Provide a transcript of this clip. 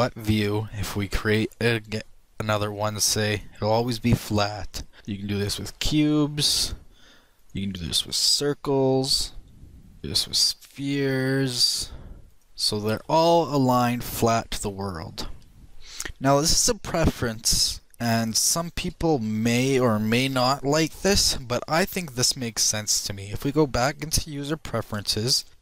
But view, if we create another one, say, it'll always be flat. You can do this with cubes, you can do this with circles, do this with spheres, so they're all aligned flat to the world. Now this is a preference, and some people may or may not like this, but I think this makes sense to me. If we go back into user preferences,